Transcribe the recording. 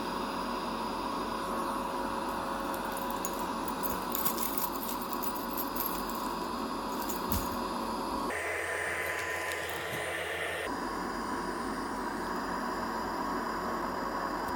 (no speech)